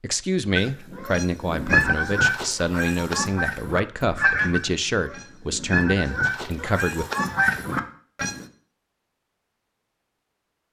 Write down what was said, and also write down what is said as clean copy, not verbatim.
"Excuse me," cried Nikolai Parfenovitch, suddenly noticing that the right cuff of Mitya's shirt was turned in and covered with